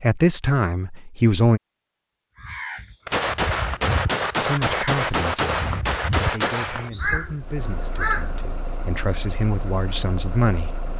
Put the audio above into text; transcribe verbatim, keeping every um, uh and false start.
At this time, he was only so much confidence in him that they gave him important business to attend to and trusted him with large sums of money.